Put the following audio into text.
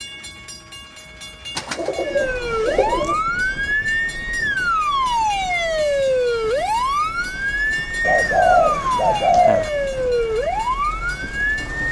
(no speech)